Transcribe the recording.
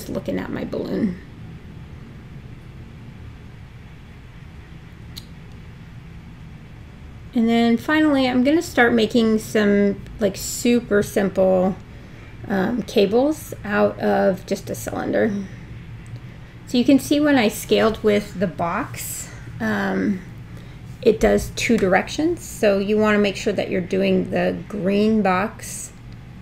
Looking at my balloon. And then finally I'm going to start making some like super simple cables out of just a cylinder. So you can see when I scaled with the box, it does 2 directions. So you want to make sure that you're doing the green box